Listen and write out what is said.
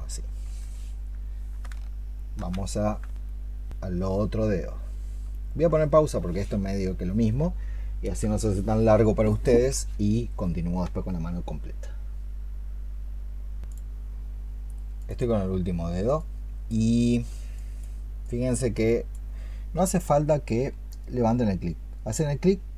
Así. Vamos al otro dedo. Voy a poner pausa porque esto es medio que lo mismo. Y así no se hace tan largo para ustedes. Y continúo después con la mano completa. Estoy con el último dedo. Y fíjense que no hace falta que levanten el clic. Hacen el clic